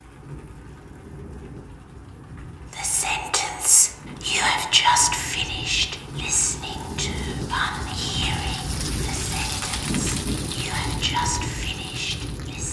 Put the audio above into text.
The sentence you have just finished listening to, unhearing. The sentence you have just finished.